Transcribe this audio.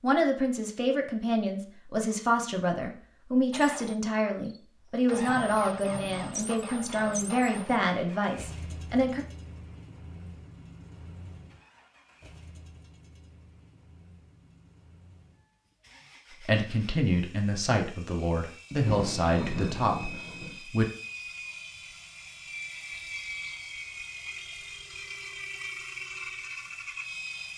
One of the prince's favorite companions was his foster brother, whom he trusted entirely, but he was not at all a good man and gave Prince Darling very bad advice. And continued in the sight of the Lord, the hillside to the top,